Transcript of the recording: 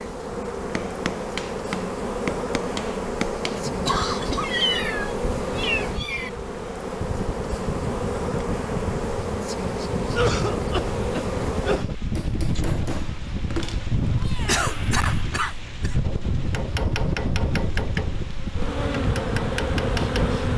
(no speech)